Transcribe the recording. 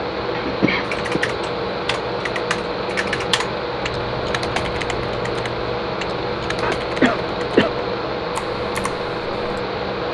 (no speech)